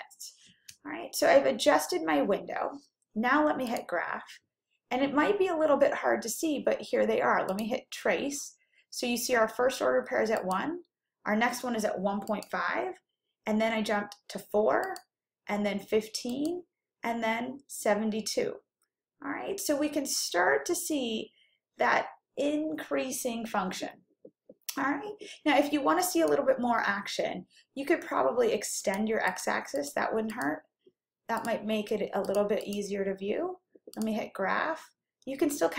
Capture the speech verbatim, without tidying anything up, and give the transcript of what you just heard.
All right, so I've adjusted my window. Now let me hit graph. And it might be a little bit hard to see, but here they are. Let me hit trace. So you see our first order pair is at one. Our next one is at one point five. And then I jumped to four, and then fifteen, and then seventy-two. All right, so we can start to see that increasing function. All right, now if you want to see a little bit more action, you could probably extend your x-axis. That wouldn't hurt. That might make it a little bit easier to view. Let me hit graph. You can still